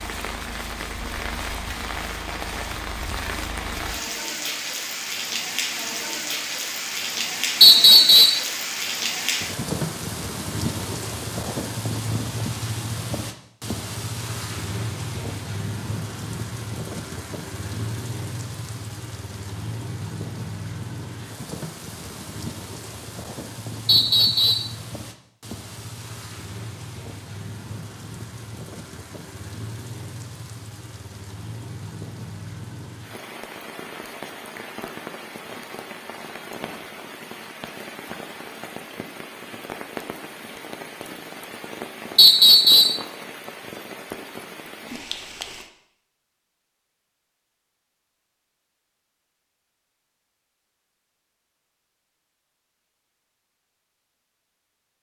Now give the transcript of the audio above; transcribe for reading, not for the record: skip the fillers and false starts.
(no speech)